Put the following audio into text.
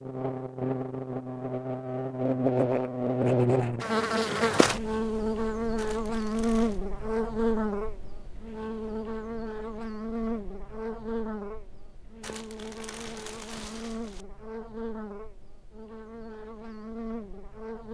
(no speech)